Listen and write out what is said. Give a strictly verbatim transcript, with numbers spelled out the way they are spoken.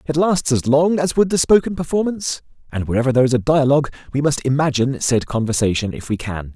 It lasts as long as would the spoken performance, and wherever there is a dialogue, we must imagine said conversation if we can.